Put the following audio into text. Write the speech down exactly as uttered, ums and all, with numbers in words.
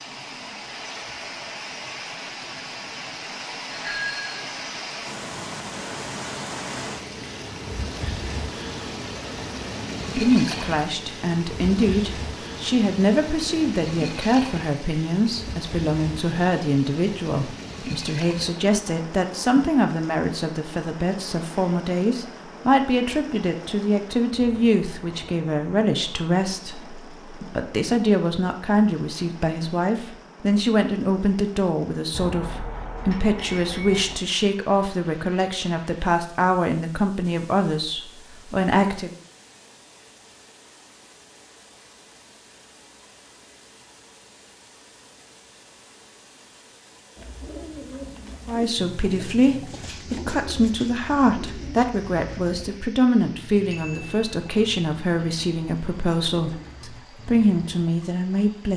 Opinions clashed, and, indeed, she had never perceived that he had cared for her opinions as belonging to her, the individual. Mister Hale suggested that something of the merits of the featherbeds of former days might be attributed to the activity of youth, which gave a relish to rest. But this idea was not kindly received by his wife. Then she went and opened the door with a sort of impetuous wish to shake off the recollection of the past hour in the company of others, or an active Why so pitifully? It cuts me to the heart. That regret was the predominant feeling on the first occasion of her receiving a proposal. Bring him to me that I may bless